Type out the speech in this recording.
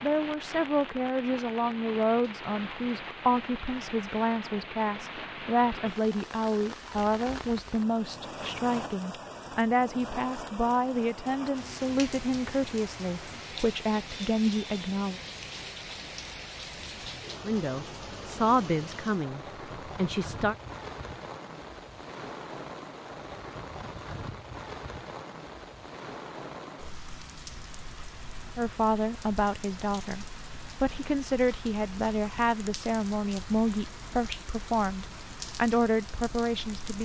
There were several carriages along the roads on whose occupants his glance was cast. That of Lady Aoi, however, was the most striking, and as he passed by, the attendants saluted him courteously, which act Genji acknowledged. Window saw Bibbs coming, and she stuck. Her father about his daughter, but he considered he had better have the ceremony of Mogi first performed, and ordered preparations to be